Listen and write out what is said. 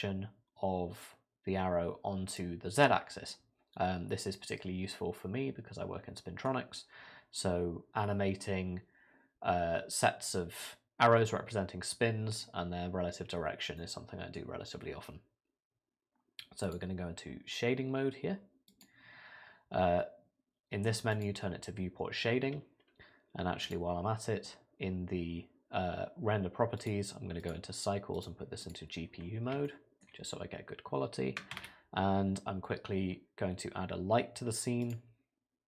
of the arrow onto the z-axis. This is particularly useful for me because I work in spintronics, so animating sets of arrows representing spins and their relative direction is something I do relatively often. So we're going to go into shading mode here. In this menu, turn it to viewport shading, and actually while I'm at it, in the render properties, I'm going to go into cycles and put this into GPU mode, just so I get good quality. And I'm quickly going to add a light to the scene.